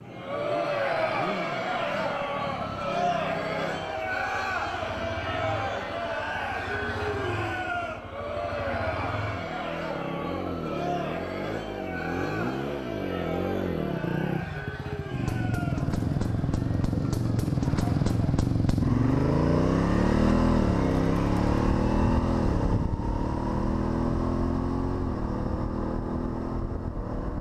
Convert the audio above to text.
(no speech)